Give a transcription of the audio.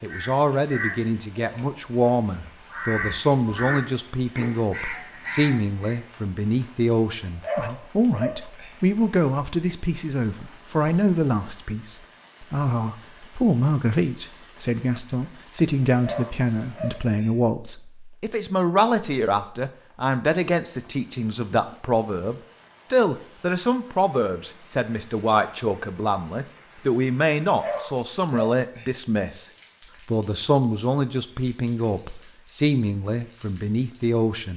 It was already beginning to get much warmer, though the sun was only just peeping up, seemingly from beneath the ocean. Well, all right. We will go after this piece is over, for I know the last piece. Ah, poor Marguerite, said Gaston, sitting down to the piano and playing a waltz. If it's morality you're after, I'm dead against the teachings of that proverb. Still, there are some proverbs, said Mr. Whitechoker blandly, that we may not so summarily dismiss. Though the sun was only just peeping up, seemingly from beneath the ocean.